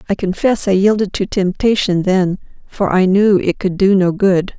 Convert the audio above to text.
I confess I yielded to temptation then, for I knew it could do no good.